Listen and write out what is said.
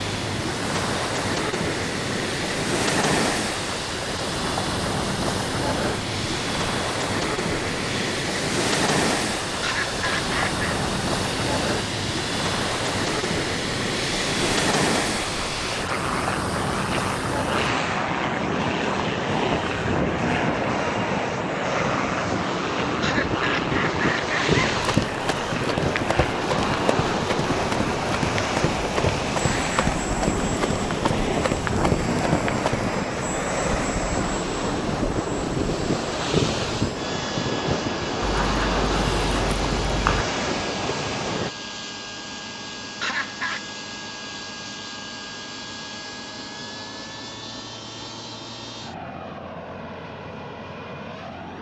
(no speech)